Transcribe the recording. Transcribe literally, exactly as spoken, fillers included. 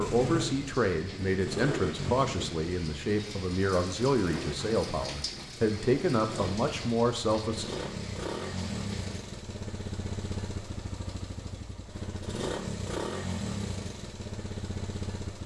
Overseas trade made its entrance cautiously in the shape of a mere auxiliary to sail power, had taken up a much more self-esteem.